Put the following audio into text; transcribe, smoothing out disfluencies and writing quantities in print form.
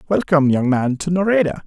Welcome, young man, to Nareda.